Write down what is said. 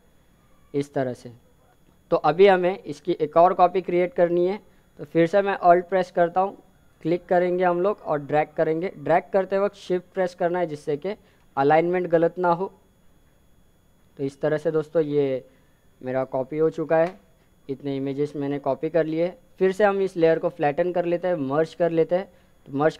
इस तरह से। तो अभी हमें इसकी एक और कॉपी क्रिएट करनी है, तो फिर से मैं ऑल्ट प्रेस करता हूँ, क्लिक करेंगे हम लोग और ड्रैग करेंगे। ड्रैग करते वक्त शिफ्ट प्रेस करना है जिससे कि अलाइनमेंट गलत ना हो। तो इस तरह से दोस्तों ये मेरा कॉपी हो चुका है, इतने इमेजेस मैंने कॉपी कर लिए। फिर से हम इस लेयर को फ्लैटन कर लेते हैं, मर्ज कर लेते हैं। तो मर्ज